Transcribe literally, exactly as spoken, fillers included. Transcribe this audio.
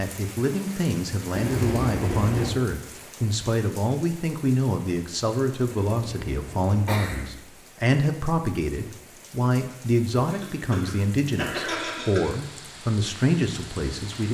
If living things have landed alive upon this earth, in spite of all we think we know of the accelerative velocity of falling bodies, and have propagated, why, the exotic becomes the indigenous, or, from the strangest of places, we